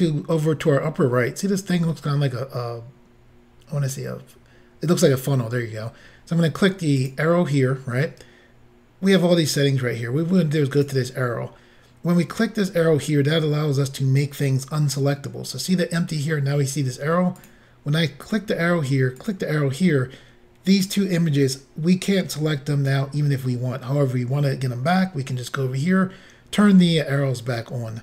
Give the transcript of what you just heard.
over to our upper right, see this thing looks kind of like I want to see it looks like a funnel. There you go. So I'm going to click the arrow here, right? We have all these settings right here. What we're going to do is go to this arrow. When we click this arrow here, that allows us to make things unselectable. So see the empty here, now we see this arrow. When I click the arrow here, these two images, we can't select them now even if we want. However, we want to get them back, we can just go over here, turn the arrows back on.